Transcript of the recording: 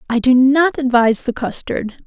I do not advise the custard.